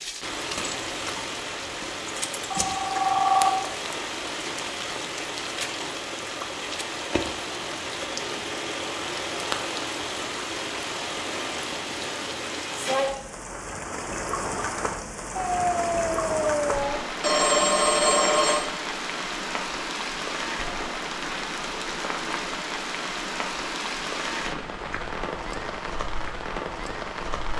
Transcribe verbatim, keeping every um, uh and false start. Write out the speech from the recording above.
(no speech)